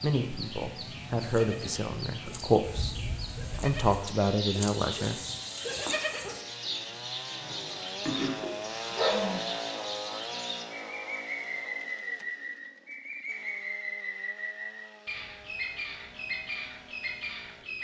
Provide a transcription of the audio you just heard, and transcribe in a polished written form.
Many people had heard of the cylinder, of course, and talked about it in their leisure.